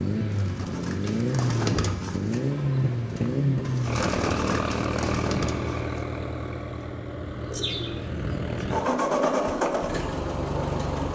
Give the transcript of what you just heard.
(no speech)